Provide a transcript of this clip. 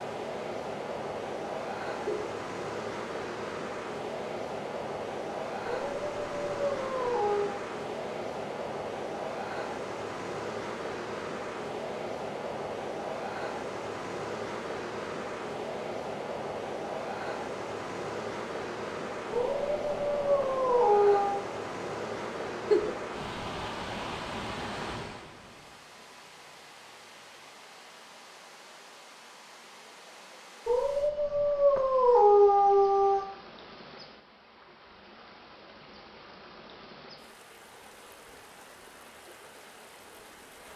(no speech)